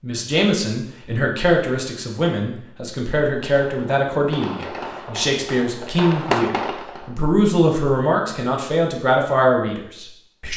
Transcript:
Miss Jameson, in her Characteristics of Women, has compared her character with that of Cordelia in Shakespeare's King Lear. A perusal of her remarks cannot fail to gratify our readers.